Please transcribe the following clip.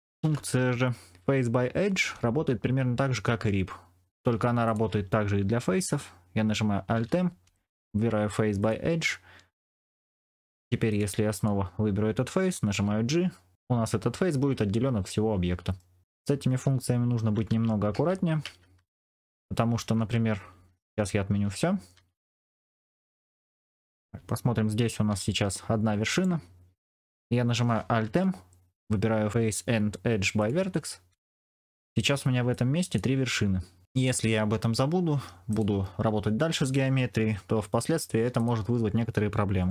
Функция же Face by Edge работает примерно так же, как и RIP. Только она работает также и для фейсов. Я нажимаю Alt-M, выбираю Face by Edge. Теперь, если я снова выберу этот фейс, нажимаю G, у нас этот фейс будет отделен от всего объекта. С этими функциями нужно быть немного аккуратнее, потому что, например, сейчас я отменю все. Посмотрим, здесь у нас сейчас одна вершина. Я нажимаю Alt-M, выбираю Face and Edge by Vertex. Сейчас у меня в этом месте 3 вершины. Если я об этом забуду, буду работать дальше с геометрией, то впоследствии это может вызвать некоторые проблемы.